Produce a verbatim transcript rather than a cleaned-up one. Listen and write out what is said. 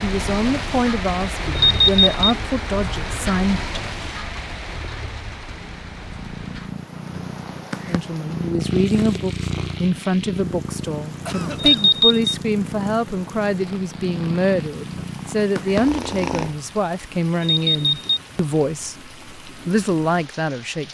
He was on the point of asking when the Artful Dodger signed a gentleman who was reading a book in front of a bookstore. The big bully screamed for help and cried that he was being murdered, so that the undertaker and his wife came running in. The voice, little like that of Shakespeare.